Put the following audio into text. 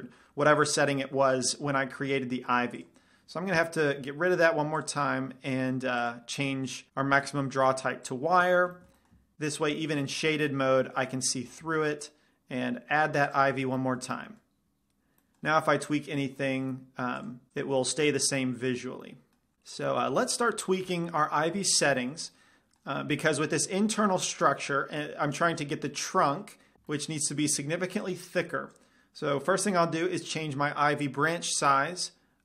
whatever setting it was when I created the Ivy. So I'm going to have to get rid of that one more time and change our maximum draw type to wire. This way, even in shaded mode, I can see through it, and add that Ivy one more time. Now if I tweak anything, it will stay the same visually. So let's start tweaking our Ivy settings, because with this internal structure, I'm trying to get the trunk, which needs to be significantly thicker. So first thing I'll do is change my Ivy branch size